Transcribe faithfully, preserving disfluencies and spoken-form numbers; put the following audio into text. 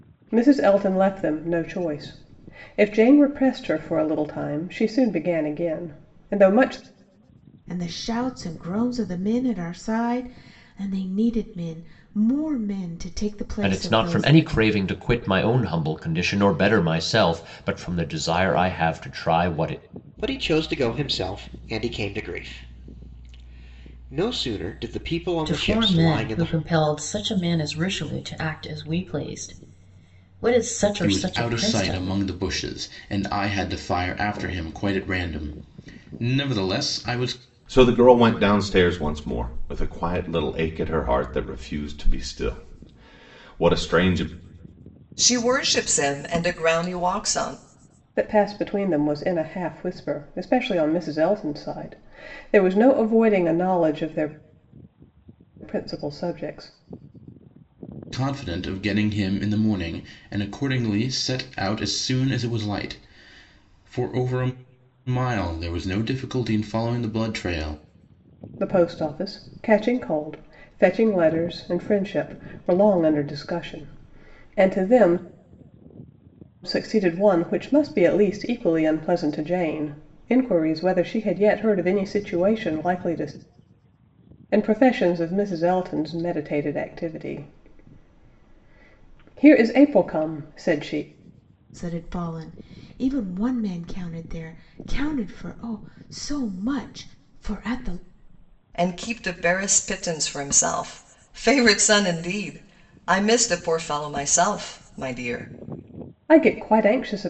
Missus Elton left them no choice. If Jane repressed her for a little time, she soon began again; and though much and the shouts and groans of the men at our side, and they needed men, more men, to take the place of those. And it's not from any craving to quit my own humble condition, or better myself, but from the desire I have to try what it. But he chose to go himself, and he came to grief. No sooner did the people on the ships lying in the who compelled such a man as Richelieu to act as we pleased. What is such or such a prince? He was out of sight among the bushes, and I had to fire after him quite at random. Nevertheless, I was. So the girl went downstairs once more, with a quiet little ache at her heart that refused to be still. What a strange. She worships him and the ground he walks on. That passed between them was in a half whisper, especially on Missus Elton's side. There was no avoiding a knowledge of their principal subjects. Confident of getting him in the morning, and accordingly set out as soon as it was light. For over a mile there was no difficulty in following the blood trail. The post office, catching cold, fetching letters, and friendship were long under discussion, and to them succeeded one which must be at least equally unpleasant to Jane, inquiries whether she had yet heard of any situation likely to, and professions of Missus Elton's meditated activity. "Here is April come," said she. That had fallen. Even one man counted there, counted for, oh, so much, for at the... And keep the barest pittance for himself. Favorite son, indeed. I miss the poor fellow myself, my dear. I get quite anxious